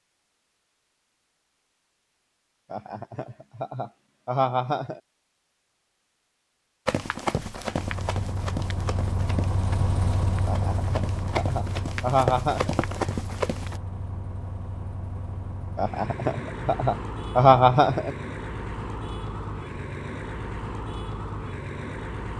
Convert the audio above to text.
(no speech)